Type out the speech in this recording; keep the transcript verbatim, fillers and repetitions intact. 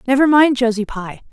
Never mind, Josie Pye.